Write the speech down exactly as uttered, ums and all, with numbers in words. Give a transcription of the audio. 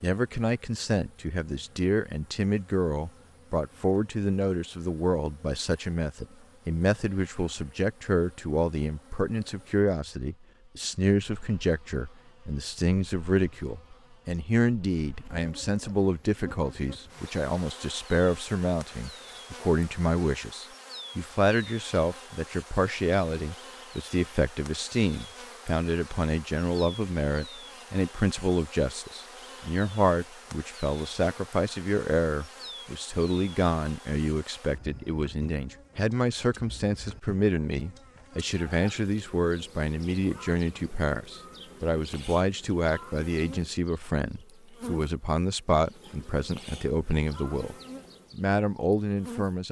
Never can I consent to have this dear and timid girl brought forward to the notice of the world by such a method, a method which will subject her to all the impertinence of curiosity, the sneers of conjecture, and the stings of ridicule. And here indeed I am sensible of difficulties which I almost despair of surmounting according to my wishes. You flattered yourself that your partiality was the effect of esteem, founded upon a general love of merit and a principle of justice. And your heart, which fell the sacrifice of your error, was totally gone ere you expected it was in danger. Had my circumstances permitted me, I should have answered these words by an immediate journey to Paris, but I was obliged to act by the agency of a friend, who was upon the spot and present at the opening of the will. Madame, old and infirm as